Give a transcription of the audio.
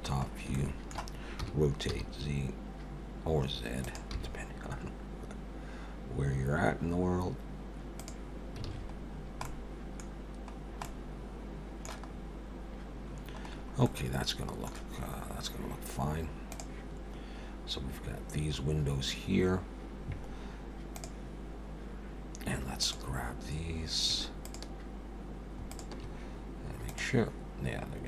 top view, rotate Z or Z, depending on where you're at in the world. Okay, that's gonna look fine. So we've got these windows here, and let's grab these and make sure, yeah, they're